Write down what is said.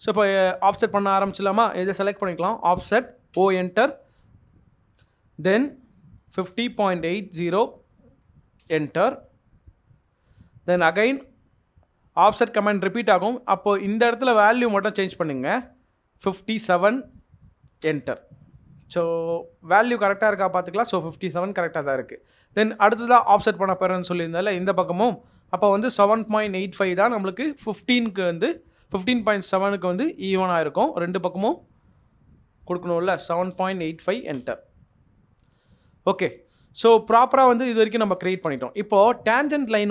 So இப்போ offset பண்ண ஆரம்பிச்சிடலாமா? இதை செலக்ட் பண்ணிக்கலாம். ஆஃப்செட் ஓ என்டர், தென் 50.80 enter, then again offset comment repeat ஆகும். அப்போது இந்த இடத்துல வேல்யூ மட்டும் சேஞ்ச் பண்ணுங்க. 57 என்டர். ஸோ வேல்யூ கரெக்டாக இருக்கா பார்த்துக்கலாம். ஸோ 57 கரெக்டாக தான் இருக்குது. தென் அடுத்ததாக ஆஃப்செட் பண்ண போகிறேன்னு சொல்லியிருந்தால இந்த பக்கமும் அப்போ வந்து 7.85 தான் நம்மளுக்கு 15க்கு வந்து 15.7க்கு வந்து ஈவனாக இருக்கும். ரெண்டு பக்கமும் கொடுக்கணும்ல. 7.85 என்டர். ஓகே, ஸோ ப்ராப்பராக வந்து இது வரைக்கும் நம்ம க்ரியேட் பண்ணிட்டோம். இப்போது டேஞ்சன்ட் லைன்